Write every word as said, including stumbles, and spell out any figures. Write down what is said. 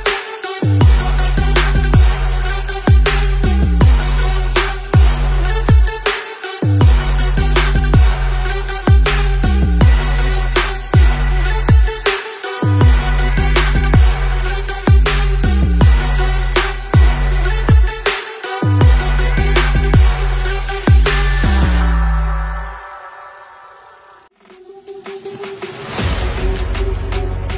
(no speech)